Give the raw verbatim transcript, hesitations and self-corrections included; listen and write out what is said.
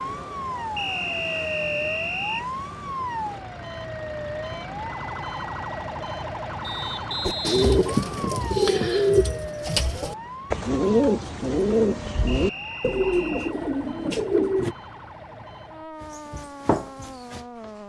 (no speech)